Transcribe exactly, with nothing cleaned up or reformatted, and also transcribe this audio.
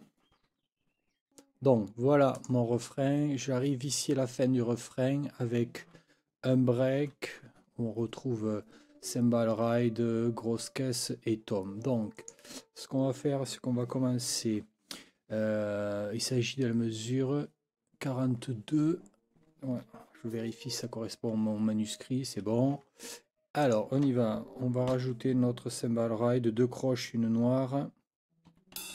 Donc voilà mon refrain. J'arrive ici à la fin du refrain avec un break. On retrouve cymbal ride, grosse caisse et tom. Donc ce qu'on va faire, c'est qu'on va commencer. Euh, il s'agit de la mesure quarante-deux. Ouais, je vérifie si ça correspond à mon manuscrit, c'est bon. Alors on y va. On va rajouter notre cymbal ride, deux croches, une noire.